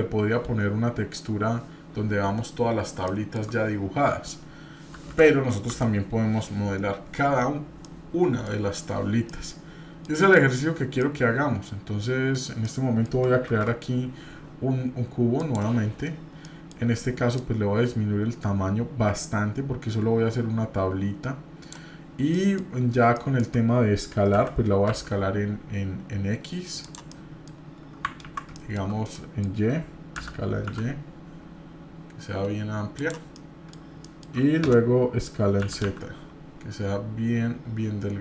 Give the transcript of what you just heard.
podía poner una textura donde veamos todas las tablitas ya dibujadas, pero nosotros también podemos modelar cada una de las tablitas. Ese es el ejercicio que quiero que hagamos. Entonces en este momento voy a crear aquí un cubo nuevamente. En este caso pues le voy a disminuir el tamaño bastante porque solo voy a hacer una tablita. Y ya con el tema de escalar, pues la voy a escalar en X, digamos en Y, escala en Y, que sea bien amplia, y luego escala en Z, que sea bien delgada.